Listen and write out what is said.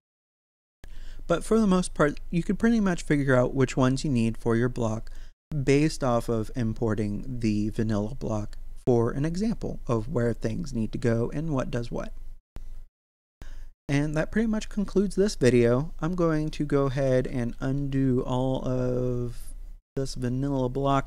But for the most part, you could pretty much figure out which ones you need for your block based off of importing the vanilla block for an example of where things need to go and what does what. And that pretty much concludes this video. I'm going to go ahead and undo all of this vanilla block